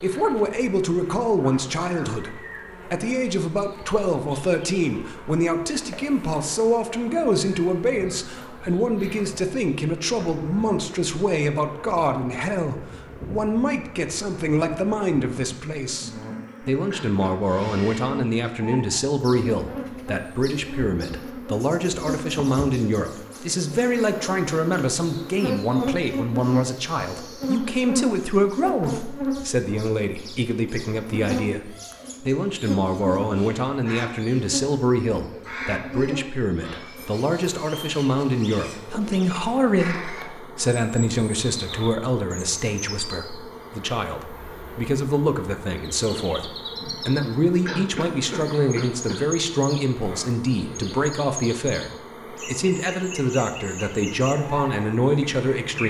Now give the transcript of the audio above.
If one were able to recall one's childhood, at the age of about 12 or 13, when the autistic impulse so often goes into abeyance and one begins to think in a troubled, monstrous way about God and hell, one might get something like the mind of this place. They lunched in Marlborough and went on in the afternoon to Silbury Hill, that British pyramid, the largest artificial mound in Europe. This is very like trying to remember some game one played when one was a child. You came to it through a grove, said the young lady, eagerly picking up the idea. They lunched in Marlborough and went on in the afternoon to Silbury Hill, that British pyramid, the largest artificial mound in Europe. Something horrid, said Anthony's younger sister to her elder in a stage whisper. The child, because of the look of the thing and so forth, and that really each might be struggling against a very strong impulse indeed to break off the affair. It seemed evident to the doctor that they jarred upon and annoyed each other extremely.